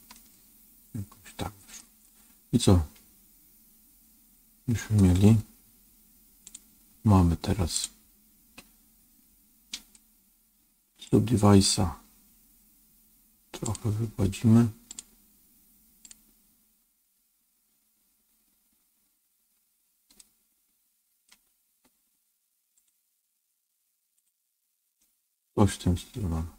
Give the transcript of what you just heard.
Jakoś tak. I co? Już mieli. Mamy teraz Subdevice'a. Trochę wygładzimy. Coś w tym stylu mamy.